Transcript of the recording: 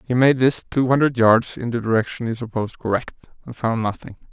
He made this 200 yards in the direction he supposed correct, and found nothing.